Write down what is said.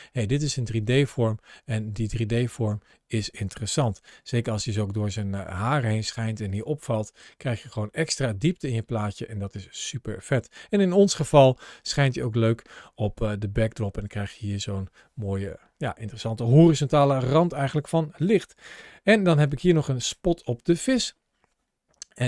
hey, dit is een 3D-vorm en die 3D-vorm is interessant. Zeker als hij zo ook door zijn haren heen schijnt en hier opvalt, krijg je gewoon extra diepte in je plaatje en dat is super vet. En in ons geval schijnt hij ook leuk op de backdrop en dan krijg je hier zo'n mooie, interessante horizontale rand eigenlijk van licht. En dan heb ik hier nog een spot op de vis. En